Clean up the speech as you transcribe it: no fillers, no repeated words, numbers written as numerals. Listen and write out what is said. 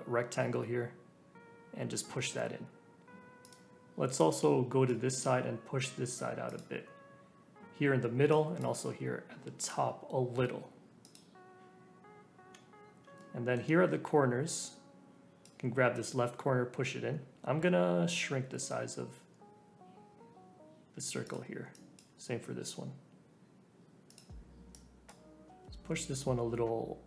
rectangle here and just push that in. Let's also go to this side and push this side out a bit. Here in the middle and also here at the top a little. And then here are the corners. You can grab this left corner, push it in. I'm gonna shrink the size of the circle here. Same for this one. Let's push this one a little